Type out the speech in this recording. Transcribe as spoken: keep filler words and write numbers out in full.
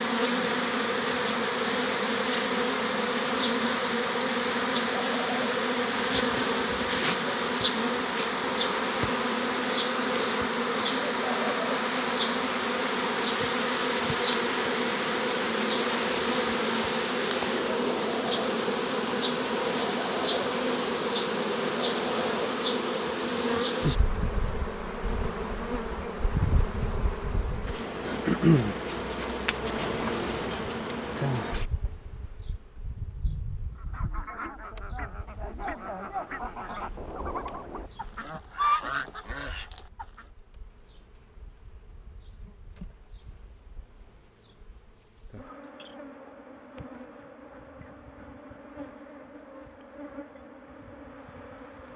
(no speech)